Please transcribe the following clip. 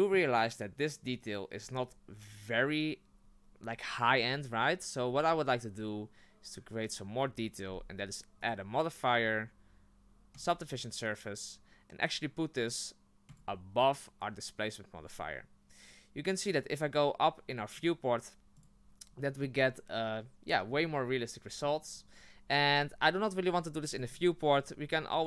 do realize that this detail is not very like high-end, right? So what I would like to do is to create some more detail, and that is add a modifier, subdivision surface, and actually put this above our displacement modifier. You can see that if I go up in our viewport, that we get way more realistic results. And I do not really want to do this in the viewport. We can always